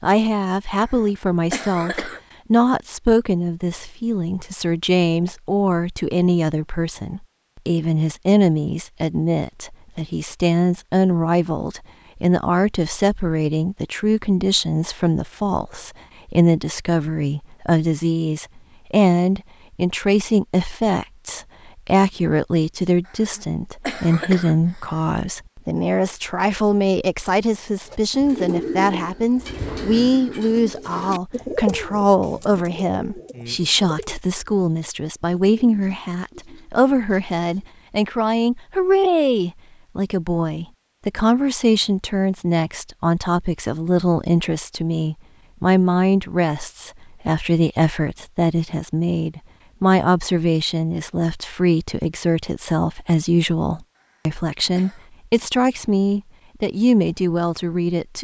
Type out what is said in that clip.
I have, happily for myself, not spoken of this feeling to Sir James or to any other person. Even his enemies admit that he stands unrivalled in the art of separating the true conditions from the false in the discovery of disease, and in tracing effects accurately to their distant and hidden cause. The merest trifle may excite his suspicions, and if that happens, we lose all control over him. She shocked the schoolmistress by waving her hat over her head and crying, "Hooray!" like a boy. The conversation turns next on topics of little interest to me. My mind rests after the effort that it has made. My observation is left free to exert itself as usual. Reflection. It strikes me that you may do well to read it